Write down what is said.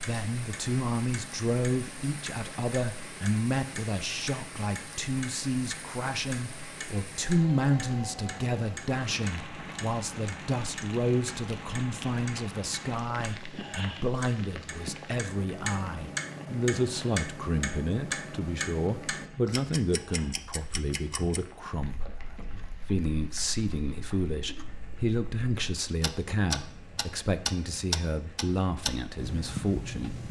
Then the two armies drove each at other and met with a shock like two seas crashing or two mountains together dashing, whilst the dust rose to the confines of the sky and blinded was every eye. There's a slight crimp in it, to be sure, but nothing that can properly be called a crump. Feeling exceedingly foolish, he looked anxiously at the cat, expecting to see her laughing at his misfortune.